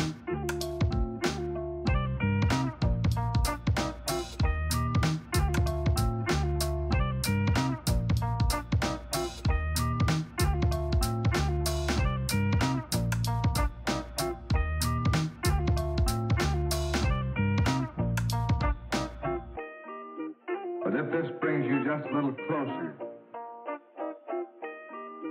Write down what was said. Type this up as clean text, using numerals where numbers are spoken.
But if this brings you just a little closer